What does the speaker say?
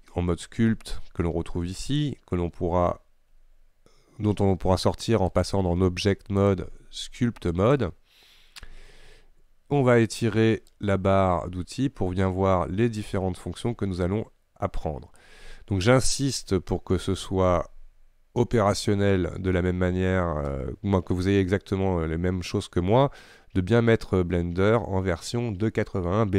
en mode sculpt que l'on retrouve ici, dont on pourra sortir en passant dans Object Mode, Sculpt Mode. On va étirer la barre d'outils pour bien voir les différentes fonctions que nous allons apprendre. Donc j'insiste pour que ce soit opérationnel de la même manière, que vous ayez exactement les mêmes choses que moi, de bien mettre Blender en version 2.81 BE.